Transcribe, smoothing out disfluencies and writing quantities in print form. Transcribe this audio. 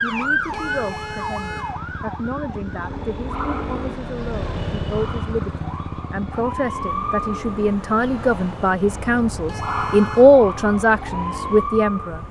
He immediately wrote to Henry, acknowledging that to his good offices alone he owed his liberty, and protesting that he should be entirely governed by his counsels in all transactions with the Emperor.